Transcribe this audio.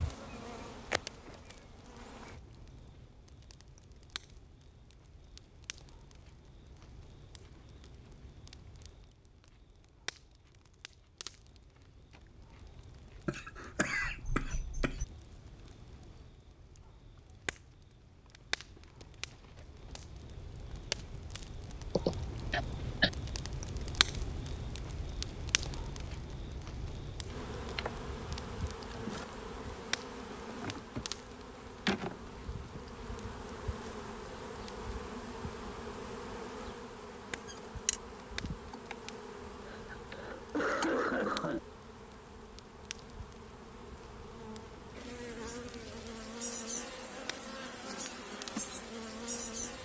(no speech)